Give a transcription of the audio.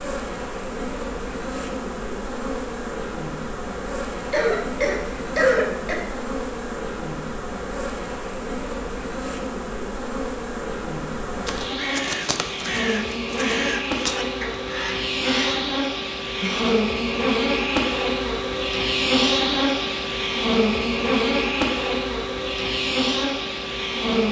(no speech)